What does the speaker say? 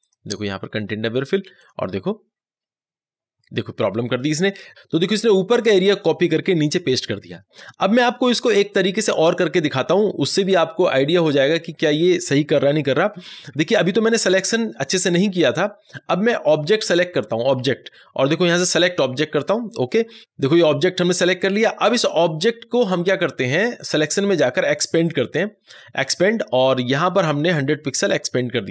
देखो यहाँ पर कंटेंट नेवर फिल, और देखो प्रॉब्लम कर दी इसने। तो देखो इसने ऊपर का एरिया कॉपी करके नीचे पेस्ट कर दिया। अब मैं आपको इसको एक तरीके से और करके दिखाता हूं, उससे भी आपको आइडिया हो जाएगा कि क्या ये सही कर रहा नहीं कर रहा। देखिए अभी तो मैंने सिलेक्शन अच्छे से नहीं किया था, अब मैं ऑब्जेक्ट सेलेक्ट करता हूं, ऑब्जेक्ट, और देखो यहां से सेलेक्ट ऑब्जेक्ट करता हूं। ओके, देखो ये ऑब्जेक्ट हमने सेलेक्ट कर लिया। अब इस ऑब्जेक्ट को हम क्या करते हैं, सिलेक्शन में जाकर एक्सपेंड करते हैं, एक्सपेंड, और यहां पर हमने 100 पिक्सल एक्सपेंड कर दिया।